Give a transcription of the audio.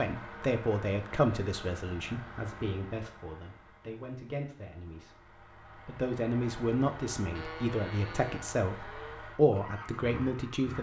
When, therefore, they had come to this resolution, as being best for them, they went against their enemies. But those enemies were not dismayed, either at the attack itself, or at the great multitudes that